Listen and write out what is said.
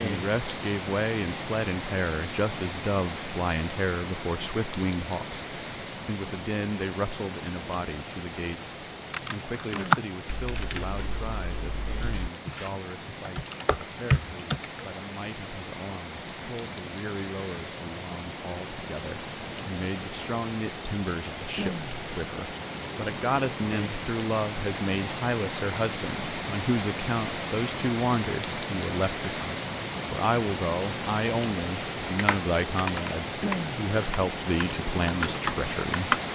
The rest gave way and fled in terror, just as doves fly in terror before swift-winged hawks. And with a din, they rustled in a body to the gates, and quickly the city was filled with loud cries at the turning of the dolorous fight. Pericles, by the might of his arms, pulled the weary rowers along all together, and made the strong-knit timbers of the ship quiver. But a goddess nymph through love has made Hylas her husband, on whose account those two wandered and were left behind. For I will go, I only, none of thy comrades, who have helped thee to plan this treachery.